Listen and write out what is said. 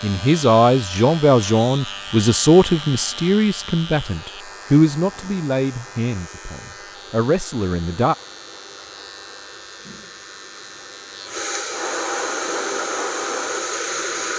In his eyes, Jean Valjean was a sort of mysterious combatant who was not to be laid hands upon, a wrestler in the dark.